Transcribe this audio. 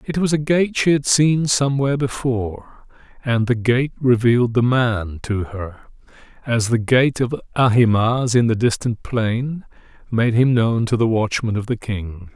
It was a gate she had seen somewhere before, and the gate revealed the man to her, as the gate of Ahimaaz in the distant plain made him known to the watchman of the king.